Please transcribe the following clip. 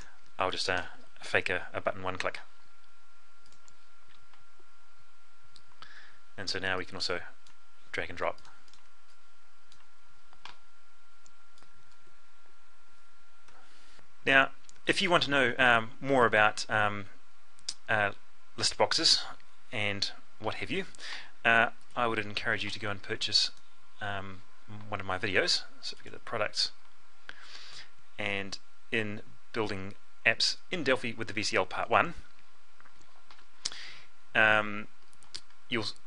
I'll just fake a button one click. And so now we can also drag and drop. Now, if you want to know more about list boxes and what have you, I would encourage you to go and purchase one of my videos. So we get the products, and in building apps in Delphi with the VCL Part 1, you'll